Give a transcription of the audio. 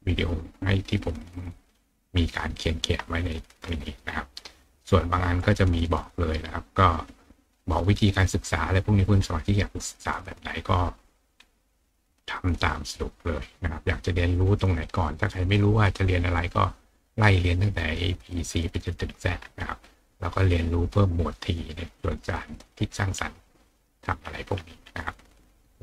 วิดีโอให้ที่ผมมีการเขียนไว้ในตรงนี้นะครับส่วนบางอันก็จะมีบอกเลยนะครับก็บอกวิธีการศึกษาอะไรพวกนี้คุณสมาชิกอยากศึกษาแบบไหนก็ทำตามสะดวกเลยนะครับอยากจะเรียนรู้ตรงไหนก่อนถ้าใครไม่รู้ว่าจะเรียนอะไรก็ไล่เรียนตั้งแต่ APC ไปจนถึง Z นะครับแล้วก็เรียนรู้เพิ่มหมวด T ในส่วนการคิดสร้างสรรค์ทำอะไรพวกนี้นะครับ